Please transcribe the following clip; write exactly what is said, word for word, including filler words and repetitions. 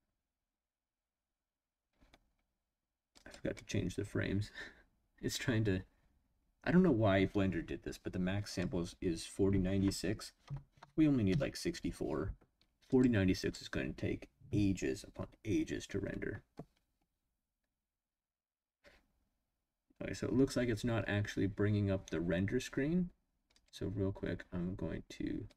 I forgot to change the frames. It's trying to, I don't know why Blender did this, but the max sample is, is forty ninety-six. We only need like sixty-four. forty ninety-six is going to take ages upon ages to render. Okay, so it looks like it's not actually bringing up the render screen. So real quick, I'm going to